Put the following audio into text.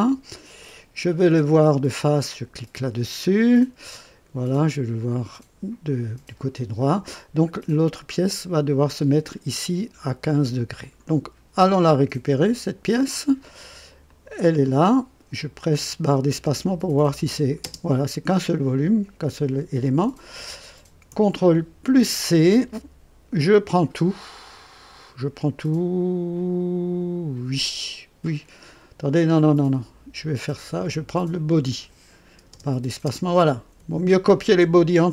Je veux le voir de face, je clique là-dessus. Voilà, je veux le voir du côté droit. Donc l'autre pièce va devoir se mettre ici à 15 degrés. Donc allons la récupérer, cette pièce. Elle est là. Je presse barre d'espacement pour voir si c'est... Voilà, c'est qu'un seul volume, qu'un seul élément. CTRL plus C. Je prends tout. Oui. Attendez, non. Je vais faire ça. Je vais prendre le body. Barre d'espacement, voilà. Bon, mieux copier les body en